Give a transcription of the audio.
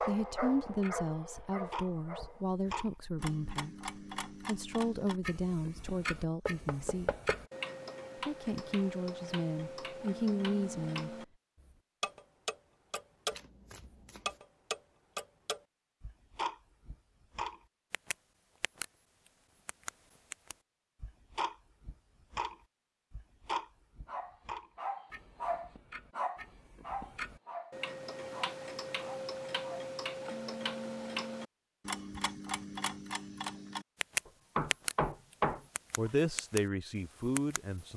They had turned themselves out of doors while their trunks were being packed, and strolled over the downs toward the dull evening sea. Why can't King George's men and King Louis's men For this they receive food and